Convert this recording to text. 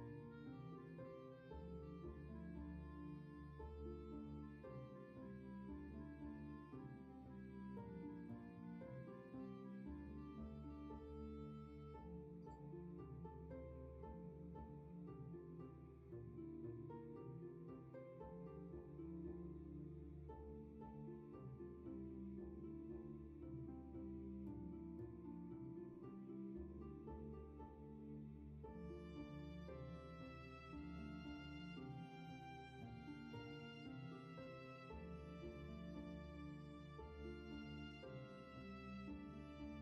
(no speech)